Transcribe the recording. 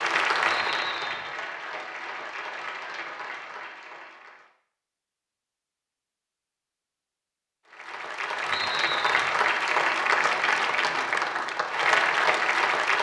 (no speech)